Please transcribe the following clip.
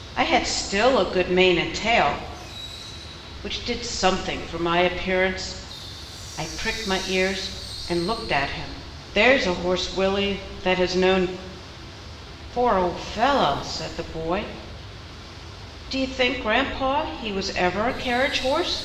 I had still a good mane and tail, which did something for my appearance. I pricked my ears and looked at him. "There's a horse, Willie, that has known—" "Poor old fellow," said the boy. "Do you think, Grandpa, he was ever a carriage horse?"